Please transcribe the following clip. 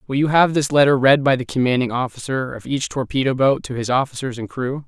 Will you have this letter read by the commanding officer of each torpedo boat to his officers and crew?